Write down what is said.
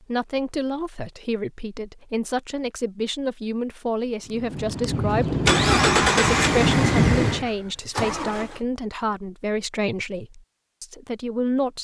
"Nothing to laugh at," he repeated. "In such an exhibition of human folly as you have just described." His expression suddenly changed, his face darkened and hardened very strangely. "That you will not